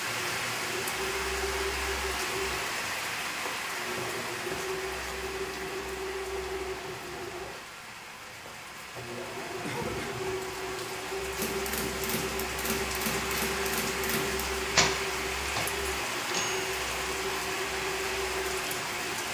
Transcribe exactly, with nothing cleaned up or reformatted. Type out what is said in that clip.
(no speech)